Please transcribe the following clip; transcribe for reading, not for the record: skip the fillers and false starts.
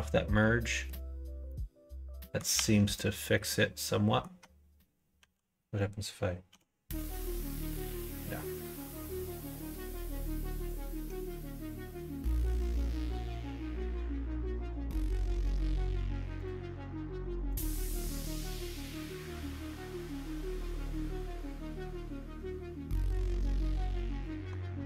that merge. That seems to fix it somewhat. What happens if I... Yeah.